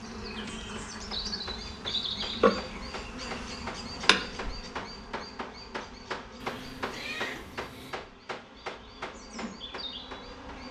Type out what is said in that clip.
(no speech)